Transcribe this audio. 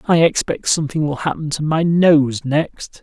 I expect something will happen to my nose next.